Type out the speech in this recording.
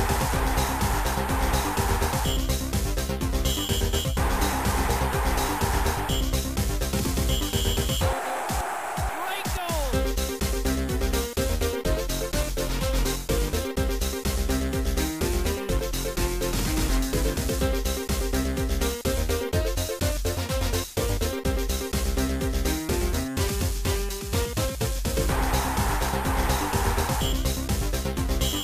(no speech)